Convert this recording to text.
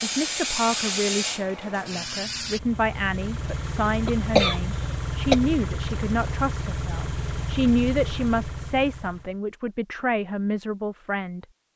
If Mr. Parker really showed her that letter, written by Annie, but signed in her name, she knew that she could not trust herself. She knew that she must say something which would betray her miserable friend.